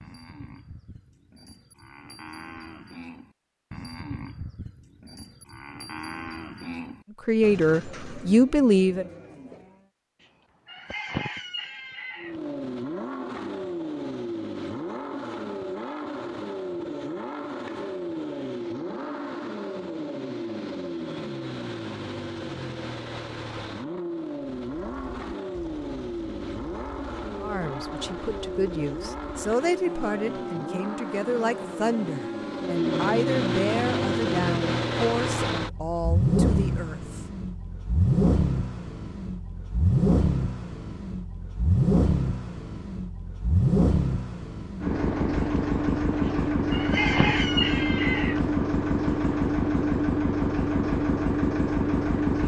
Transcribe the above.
Creator, you believe in arms which he put to good use. So they departed and came together like thunder, and either bare other down, horse and all, to the earth.